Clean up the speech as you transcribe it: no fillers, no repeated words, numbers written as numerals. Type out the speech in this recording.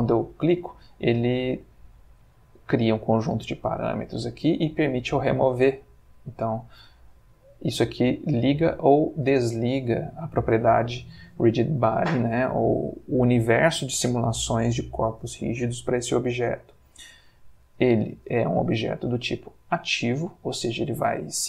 Quando eu clico, ele cria um conjunto de parâmetros aqui e permite eu remover. Então, isso aqui liga ou desliga a propriedade rigid body, né, ou o universo de simulações de corpos rígidos para esse objeto. Ele é um objeto do tipo ativo, ou seja, ele vai se